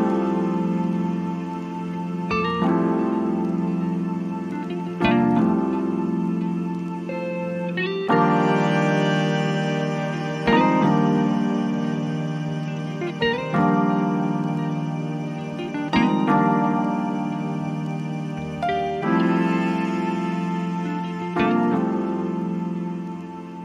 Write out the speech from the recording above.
(no speech)